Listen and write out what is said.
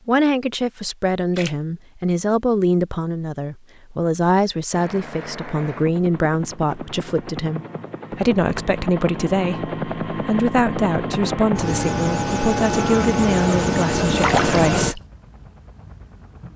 One handkerchief was spread under him, and his elbow leaned upon another, while his eyes were sadly fixed upon the green and brown spot which afflicted him. I did not expect anybody today. And without doubt, to respond to the signal, he pulled out a gilded nail near the glass and shook it thrice.